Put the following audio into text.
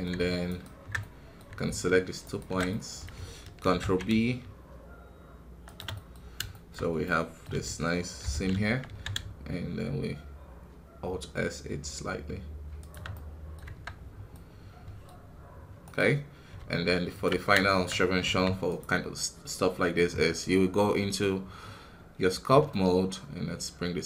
and then you can select these 2 points, Control B. So we have this nice seam here, and then we Alt S it slightly. Okay, and then for the final intervention for kind of stuff like this is you will go into your sculpt mode, and let's bring this